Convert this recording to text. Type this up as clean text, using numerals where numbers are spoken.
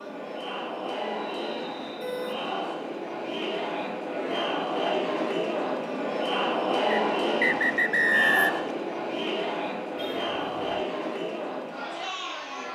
(no speech)